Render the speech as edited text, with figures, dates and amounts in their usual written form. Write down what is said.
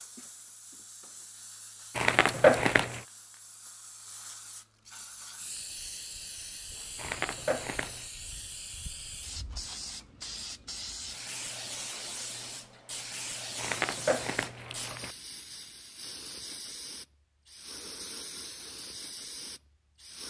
(no speech)